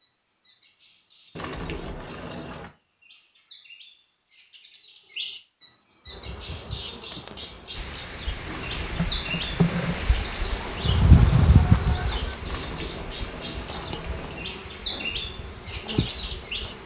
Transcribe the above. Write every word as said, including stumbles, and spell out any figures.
(no speech)